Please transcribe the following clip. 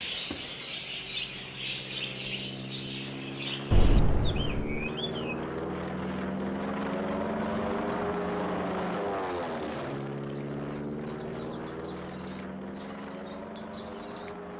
(no speech)